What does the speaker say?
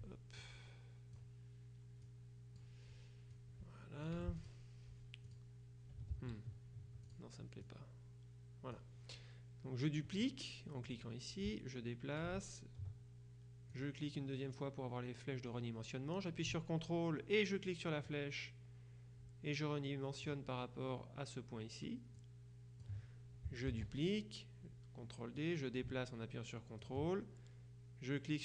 Hop. Voilà. Non, ça me plaît pas. Voilà. Donc je duplique en cliquant ici, je déplace, je clique une deuxième fois pour avoir les flèches de redimensionnement, j'appuie sur CTRL et je clique sur la flèche et je redimensionne par rapport à ce point ici. Je duplique, CTRL D, je déplace en appuyant sur CTRL, je clique